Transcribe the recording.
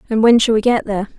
And when shall we get there?